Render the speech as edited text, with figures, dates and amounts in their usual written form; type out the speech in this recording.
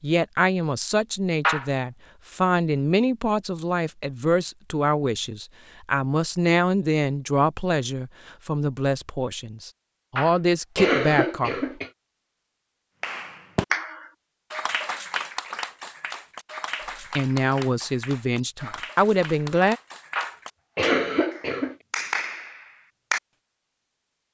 Yet I am of such nature that, finding many parts of life adverse to our wishes, I must now and then draw pleasure from the blessed portions. All this Kit Badcock. And now was his revenge time. I would have been glad